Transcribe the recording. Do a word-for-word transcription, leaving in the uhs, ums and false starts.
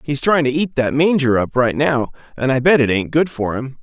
He's trying to eat that manger up right now, and I bet it ain't good for him.